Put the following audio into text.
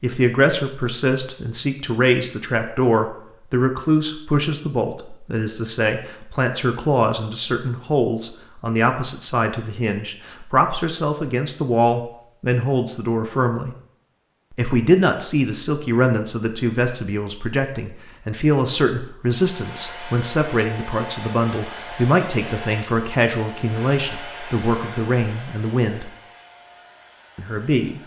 If the aggressor persist and seek to raise the trap door, the recluse pushes the bolt, that is to say, plants her claws into certain holes on the opposite side to the hinge, props herself against the wall, and holds the door firmly. If we did not see the silky remnants of the two vestibules projecting, and feel a certain resistance when separating the parts of the bundle, we might take the thing for a casual accumulation, the work of the rain and the wind. Her B.